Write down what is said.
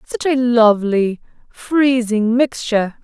Such a lovely, freezing mixture.